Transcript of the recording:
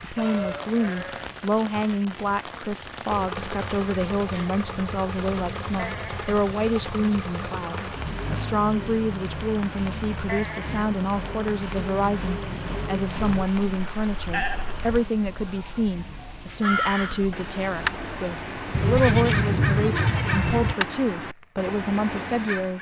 The plain was gloomy. Low-hanging, black, crisp fogs crept over the hills and wrenched themselves away like snow. There were whitish gleams in the clouds. A strong breeze which blew in from the sea produced a sound in all quarters of the horizon, as of some one moving furniture. Everything that could be seen assumed attitudes of terror, with "The little horse was courageous, and pulled for two, but it was the month of February.